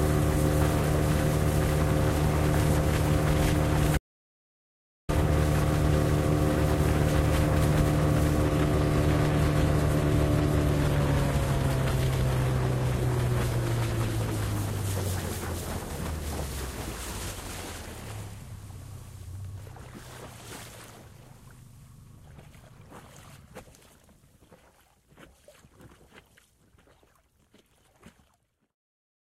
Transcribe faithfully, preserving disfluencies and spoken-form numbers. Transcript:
(no speech)